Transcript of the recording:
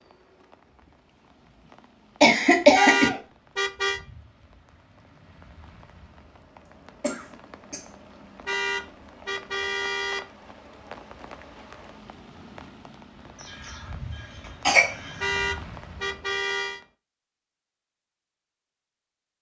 (no speech)